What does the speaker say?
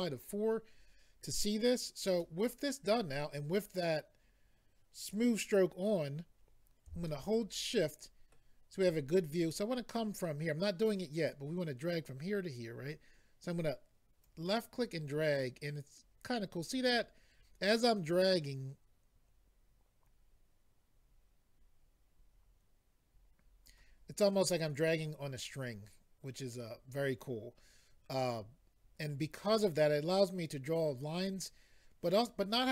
of 4 to see this. So with this done now, and with that smooth stroke on, I'm going to hold shift so we have a good view. So I want to come from here. I'm not doing it yet, but we want to drag from here to here, right? So I'm going to left click and drag, and it's kind of cool. See that as I'm dragging, it's almost like I'm dragging on a string, which is very cool. And because of that, it allows me to draw lines, but not